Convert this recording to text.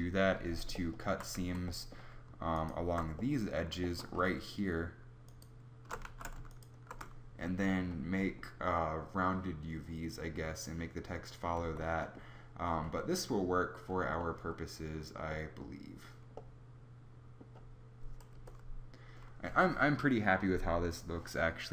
do that is to cut seams along these edges right here, and then make rounded UVs, I guess, and make the text follow that. But this will work for our purposes, I believe. I'm pretty happy with how this looks, actually.